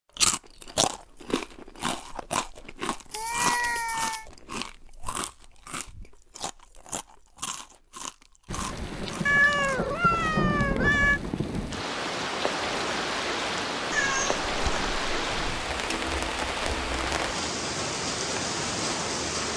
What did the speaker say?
(no speech)